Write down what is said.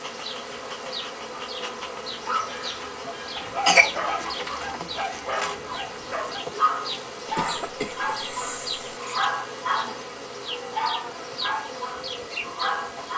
(no speech)